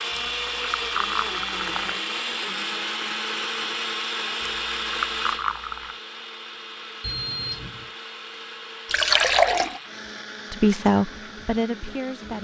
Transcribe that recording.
to be so, but it appears that